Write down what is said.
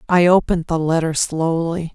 I opened the letter slowly.